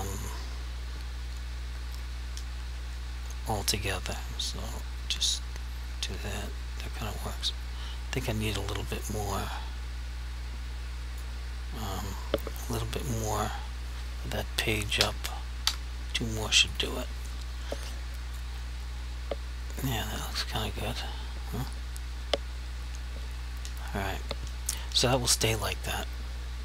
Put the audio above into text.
all together. So just do that. That kind of works. I think I need a little bit more of that page up. 2 more should do it. Yeah, that looks kind of good. Huh? Alright, so that will stay like that.